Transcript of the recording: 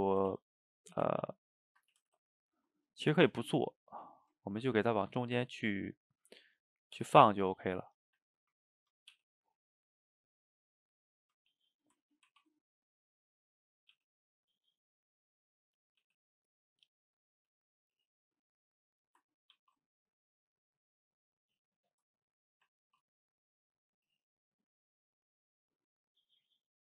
其实可以不做，我们就给它往中间去放就 OK 了。